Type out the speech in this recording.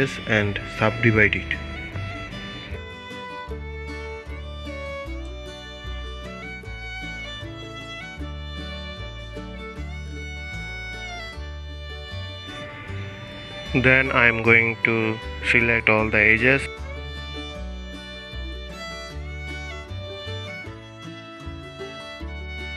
and subdivide it. Then I am going to select all the edges.